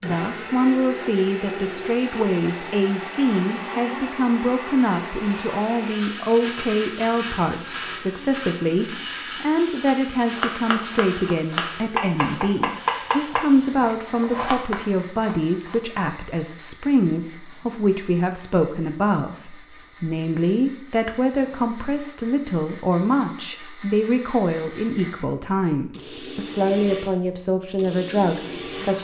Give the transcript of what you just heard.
Thus one will see that the straight wave AC has become broken up into all the OKL parts successively, and that it has become straight again at NB. This comes about from the property of bodies which act as springs, of which we have spoken above, namely, that whether compressed little or much, they recoil in equal times slowly upon the absorption of a drug, such